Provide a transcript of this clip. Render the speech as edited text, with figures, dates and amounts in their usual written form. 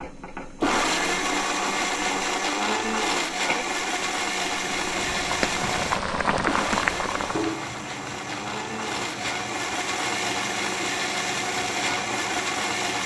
(no speech)